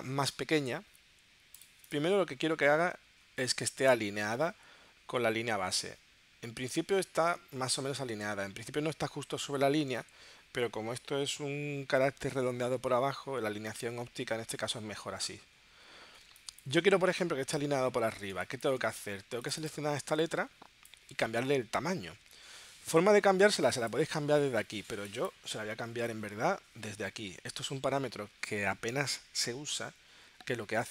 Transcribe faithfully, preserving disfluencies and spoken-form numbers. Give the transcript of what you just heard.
más pequeña, primero lo que quiero que haga es que esté alineada con la línea base. En principio está más o menos alineada, en principio no está justo sobre la línea, pero como esto es un carácter redondeado por abajo, la alineación óptica en este caso es mejor así. Yo quiero, por ejemplo, que esté alineado por arriba. ¿Qué tengo que hacer? Tengo que seleccionar esta letra y cambiarle el tamaño. Forma de cambiársela, se la podéis cambiar desde aquí, pero yo se la voy a cambiar en verdad desde aquí. Esto es un parámetro que apenas se usa, que lo que hace